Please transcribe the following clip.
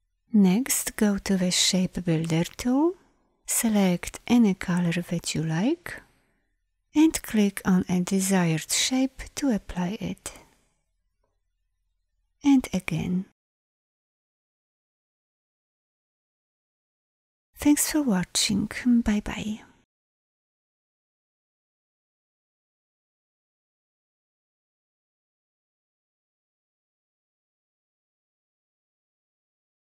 Next, go to the Shape Builder tool, select any color that you like, and click on a desired shape to apply it. And again. Thanks for watching. Bye bye.